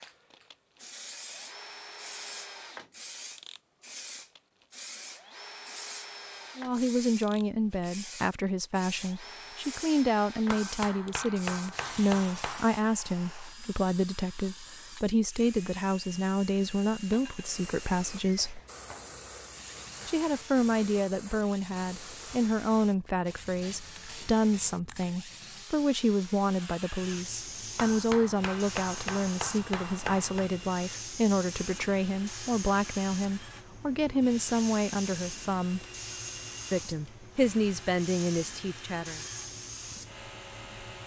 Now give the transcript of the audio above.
While he was enjoying it in bed, after his fashion, she cleaned out and made tidy the sitting room. "No, I asked him," replied the detective, "but he stated that houses nowadays were not built with secret passages." She had a firm idea that Berwin had, in her own emphatic phrase, "done something" for which he was wanted by the police, and was always on the lookout to learn the secret of his isolated life, in order to betray him, or blackmail him, or get him in some way under her thumb. Victim, his knees bending and his teeth chattering.